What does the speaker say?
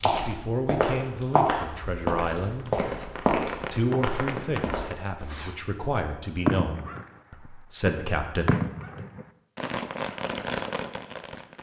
Before we came to the length of Treasure Island, 2 or 3 things had happened which required to be known, said the captain.